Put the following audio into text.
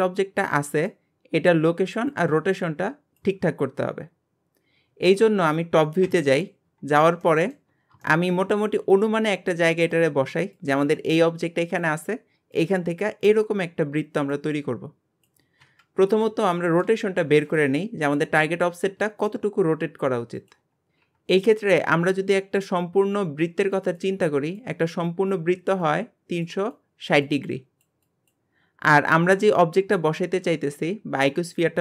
অবজেক্টটা আছে এটার লোকেশন আর রোটেশনটা ঠিকঠাক করতে হবে। এই জন্য আমি টপ ভিউতে যাই, যাওয়ার পরে আমি মোটামুটি অনুমানে একটা জায়গা এটারে বসাই যে আমাদের এই অবজেক্টটা এখানে আছে, এইখান থেকে এরকম একটা বৃত্ত আমরা তৈরি করব। প্রথমত আমরা রোটেশনটা বের করে নিই যে আমাদের টার্গেট অফসেটটা কতটুকু রোটেট করা উচিত। এই ক্ষেত্রে আমরা যদি একটা সম্পূর্ণ বৃত্তের কথা চিন্তা করি, একটা সম্পূর্ণ বৃত্ত হয় 360 ডিগ্রি। আর আমরা যে অবজেক্টটা বসাইতে চাইতেছি বা আইকোস্ফিয়ারটা